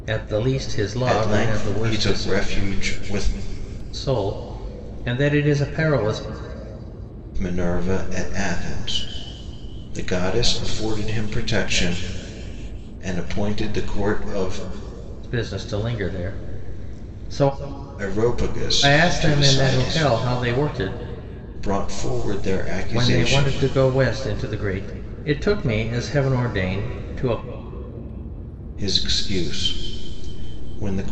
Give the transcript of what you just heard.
At the least his law may have the worst he took refuge with soul, and that it is a perilous Minerva at Athens. The goddess afforded him protection and appointed the court of business to linger there. So Areopagus, I asked them in that hotel how they worked it, brought forward their accusation when they wanted to go west into the great. It took me, as heaven ordained, to his excuse. When the